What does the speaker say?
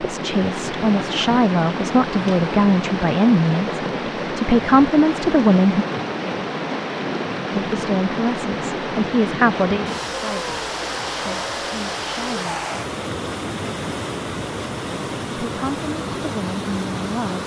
This chaste, almost shy love was not devoid of gallantry by any means. To pay compliments to the woman who bestowing caresses, and he is half audacious. Compliments to the woman whom one loves,